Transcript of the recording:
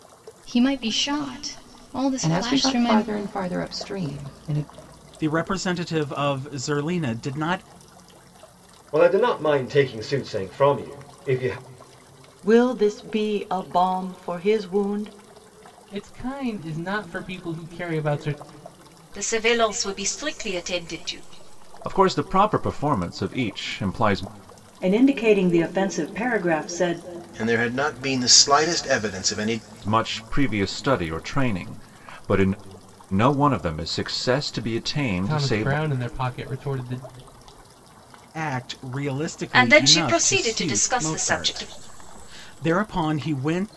He might be shot. All this flashed through my... farther and farther upstream. The representative of Zerlina did not... Well, I do not mind taking soothsaying from you, if you... Will this be a balm for his wound? Its kind is not for people who care about certain... The surveillance will be strictly attended to. Of course, the proper performance of each implies... And indicating the offensive paragraph said... And there had not been the slightest evidence of any... much previous study or training, but in no one of them is success to be attained to save... Brown in their pocket retorted the... Act realistically. And then she proceeded to discuss the subject. Thereupon he went...